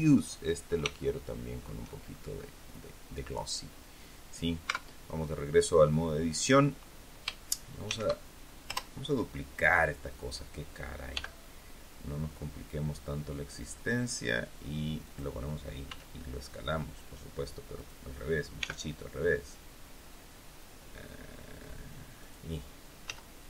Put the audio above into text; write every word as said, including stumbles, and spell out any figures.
Use, este lo quiero también con un poquito de, de, de glossy, ¿sí? Vamos de regreso al modo de edición. Vamos a, vamos a duplicar esta cosa, qué caray. No nos compliquemos tanto la existencia y lo ponemos ahí y lo escalamos, por supuesto, pero al revés, muchachito, al revés. Uh, y